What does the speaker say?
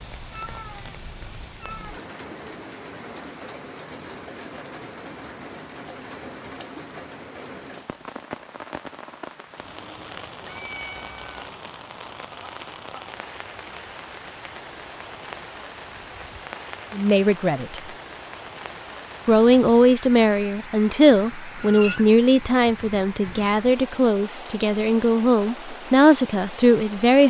You may regret it. Growing always the merrier until, when it was nearly time for them to gather the clothes together and go home, Nausicaa threw it very